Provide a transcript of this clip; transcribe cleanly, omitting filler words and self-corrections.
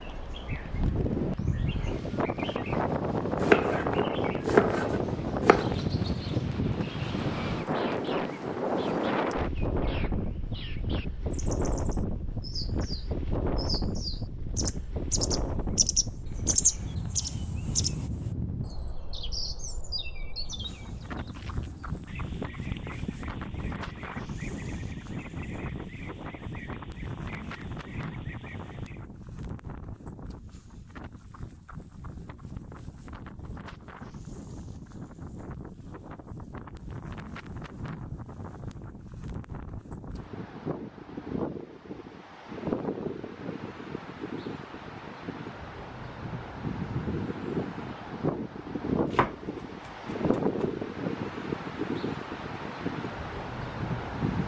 (no speech)